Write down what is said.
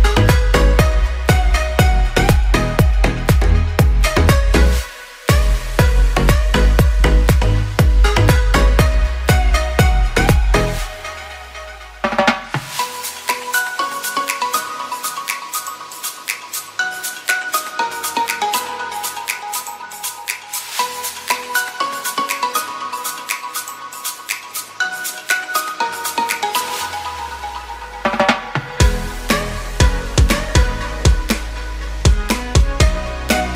(no speech)